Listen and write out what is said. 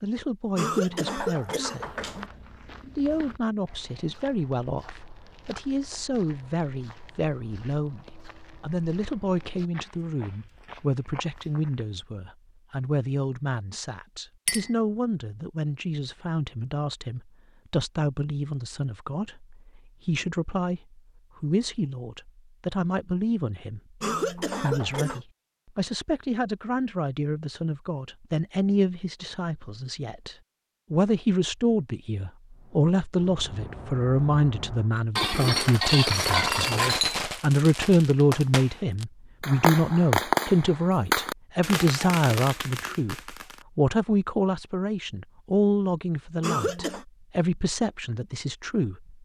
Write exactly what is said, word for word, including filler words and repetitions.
The little boy heard his parents say, "The old man opposite is very well off, but he is so very, very lonely." And then the little boy came into the room where the projecting windows were, and where the old man sat. It is no wonder that when Jesus found him and asked him, "Dost thou believe on the Son of God?" he should reply, "Who is he, Lord, that I might believe on him?" He was ready. I suspect he had a grander idea of the Son of God than any of his disciples as yet. Whether he restored the ear, or left the loss of it for a reminder to the man of the path he had taken against his Lord, and the return the Lord had made him, we do not know. Hint of right, every desire after the truth, whatever we call aspiration, all longing for the light, every perception that this is true,